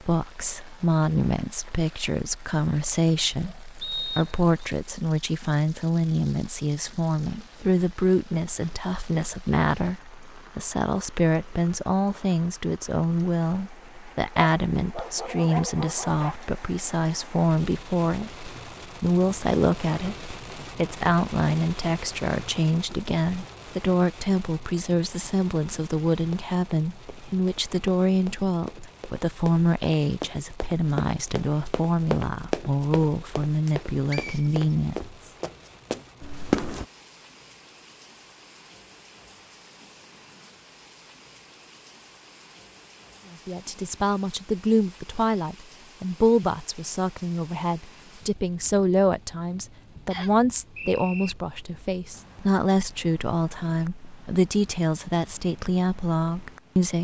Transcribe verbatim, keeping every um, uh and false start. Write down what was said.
books, monuments, pictures, conversation, or portraits in which he finds the lineaments he is forming. Through the bruteness and toughness of matter, the subtle spirit bends all things to its own will. The adamant streams into soft but precise form before it, and whilst I look at it, its outline and texture are changed again. The Doric temple preserves the semblance of the wooden cabin in which the Dorian dwelt. What the former age has epitomized into a formula or rule for manipular convenience. Yet to dispel much of the gloom of the twilight, and bull bats were circling overhead, dipping so low at times that once they almost brushed her face. Not less true to all time are the details of that stately apologue. Music,